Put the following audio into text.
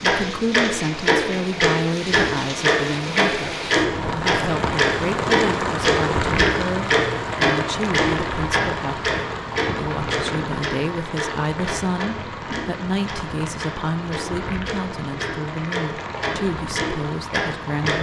The concluding sentence fairly dilated the eyes of the young hunter. He felt that a great event was about to occur, and that she would be the principal actor. He watches you by day with his idle sun. At night he gazes upon your sleeping countenance through the moon. Too, he supposed that his grandmother